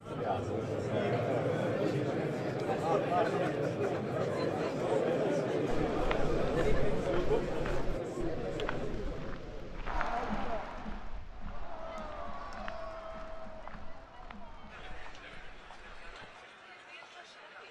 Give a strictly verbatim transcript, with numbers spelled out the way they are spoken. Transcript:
(no speech)